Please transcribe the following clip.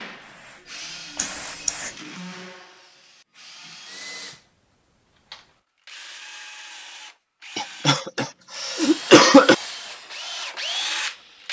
(no speech)